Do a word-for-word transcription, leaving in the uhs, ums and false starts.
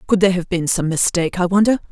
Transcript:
Could there have been some mistake, I wonder?